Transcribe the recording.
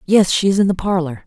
Yes, she's in the parlor.